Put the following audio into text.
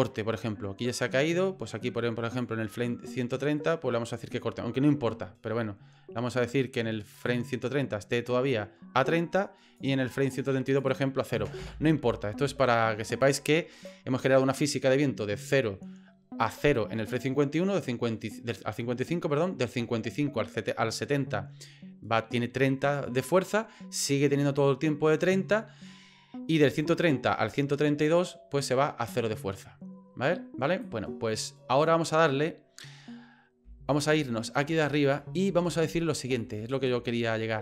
corte, por ejemplo. Aquí ya se ha caído, pues aquí por ejemplo en el frame 130, pues le vamos a decir que corte, aunque no importa, pero bueno, vamos a decir que en el frame 130 esté todavía a 30 y en el frame 132, por ejemplo, a 0. No importa, esto es para que sepáis que hemos generado una física de viento de 0 a 0 en el frame 51, al 55, perdón, del 55 al 70 tiene 30 de fuerza, sigue teniendo todo el tiempo de 30 y del 130 al 132 pues se va a 0 de fuerza. ¿Vale? Bueno, pues ahora vamos a irnos aquí de arriba y vamos a decir lo siguiente, es lo que yo quería llegar.